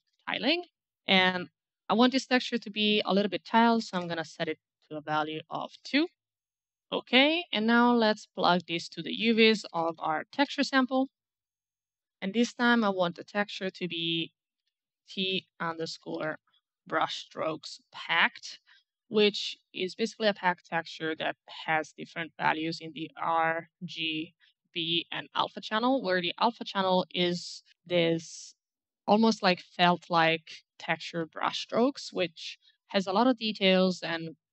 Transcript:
tiling. And I want this texture to be a little bit tiled, so I'm going to set it to a value of 2. Okay, and now let's plug this to the UVs of our texture sample. And this time I want the texture to be T_brushstrokes_packed, which is basically a packed texture that has different values in the R, G, B, and alpha channel, where the alpha channel is this almost like felt-like texture brush strokes, which has a lot of details and